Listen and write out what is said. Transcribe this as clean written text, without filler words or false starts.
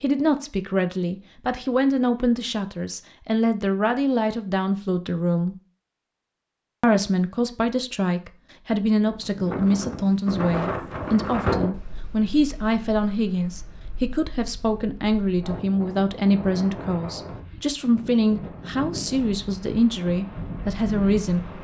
He did not speak readily, but he went and opened the shutters, and let the ruddy light of dawn flood the room. The embarrassment caused by the strike had been an obstacle in Mr. Thornton's way, and often, when his eye fell on Higgins, he could have spoken angrily to him without any present cause, just from feeling how serious was the injury that had arisen